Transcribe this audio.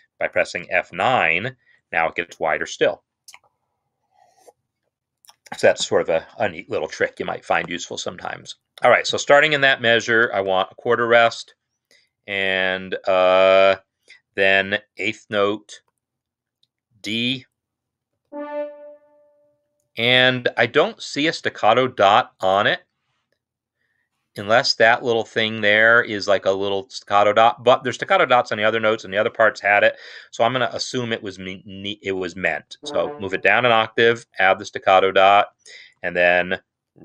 By pressing F9, now it gets wider still. So that's sort of a neat little trick you might find useful sometimes. All right, so starting in that measure, I want a quarter rest, and then 8th note D. And I don't see a staccato dot on it, unless that little thing there is like a little staccato dot. But there's staccato dots on the other notes, and the other parts had it. So I'm going to assume it was meant. So move it down an octave, add the staccato dot, and then